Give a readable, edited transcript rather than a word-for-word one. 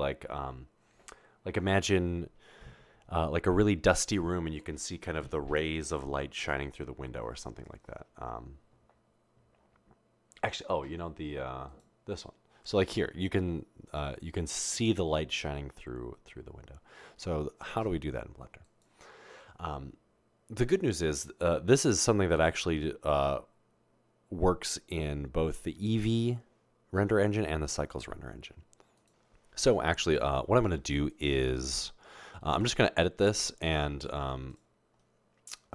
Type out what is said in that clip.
like imagine like a really dusty room, and you can see kind of the rays of light shining through the window or something like that. Actually, oh, you know, this one. So like here, you can see the light shining through the window. So how do we do that in Blender? The good news is this is something that actually works in both the Eevee render engine and the Cycles render engine. So actually, what I'm going to do is I'm just going to edit this, and